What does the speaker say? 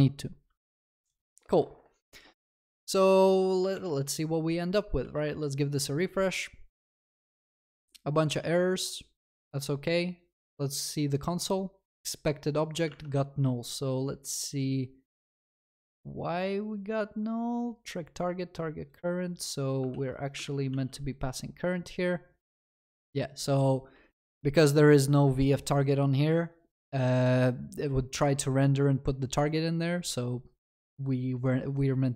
need to. Cool. So let's see what we end up with, right? Let's give this a refresh. A bunch of errors. That's okay. Let's see the console. Expected object got null. So let's see why we got null. Track target, target current. So we're actually meant to be passing current here. Yeah, so because there is no VF target on here, it would try to render and put the target in there. So we're meant